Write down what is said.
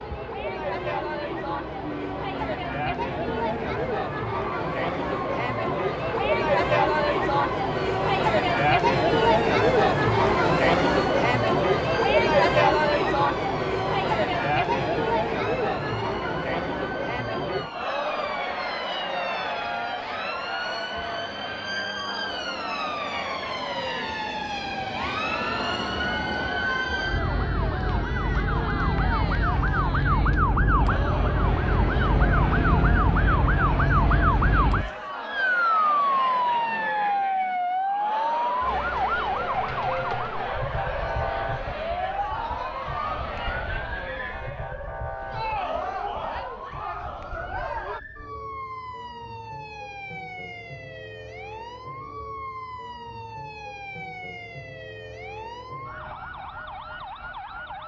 (no speech)